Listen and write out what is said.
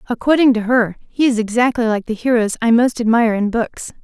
According to her, he is exactly like the heroes I most admire in books.